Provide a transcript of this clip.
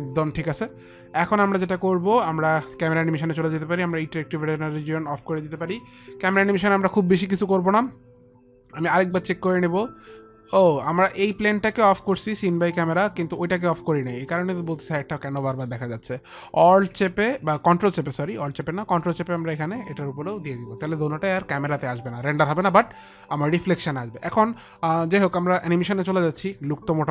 একদম ঠিক আছে। এখন আমরা যেটা করব, আমরা ক্যামেরা অ্যানিমেশনে চলে যেতে পারি, আমরা ইন্টারেক্টিভ রিজিয়ন অফ করে দিতে পারি। ক্যামেরা অ্যানিমেশনে আমরা খুব বেশি কিছু করব না, আমি আরেকবার চেক করে নেব। ও আমরা এই প্লেনটাকে অফ করছি সিন বাই ক্যামেরা, কিন্তু ওইটাকে অফ করি নাই, এই কারণে তো বলতে সাইডটা কেন বারবার দেখা যাচ্ছে। অল্ট চেপে বা কন্ট্রোল চেপে, সরি অল্ট চেপে না, কন্ট্রোল চেপে আমরা এখানে এটার উপরেও দিয়ে দিব, তাহলে দোনোটাই আর ক্যামেরাতে আসবে না, রেন্ডার হবে না, বাট আমার রিফ্লেকশন আসবে। এখন যাই হোক আমরা অ্যানিমেশনে চলে যাচ্ছি, লুক তো মোটা